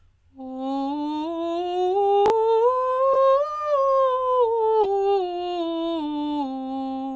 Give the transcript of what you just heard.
(no speech)